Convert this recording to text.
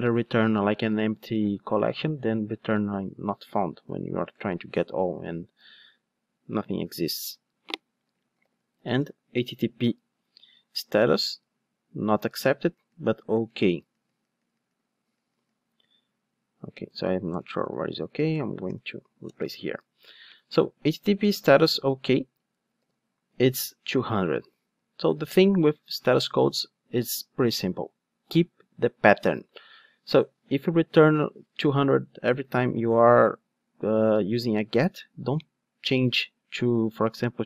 return like an empty collection, then return like not found when you are trying to get all and nothing exists. And HTTP status, not accepted, but okay. Okay, so I'm not sure what is okay. I'm going to replace here. So HTTP status okay, it's 200. So the thing with status codes is pretty simple. Keep the pattern. So if you return 200 every time you are using a GET, don't change to, for example,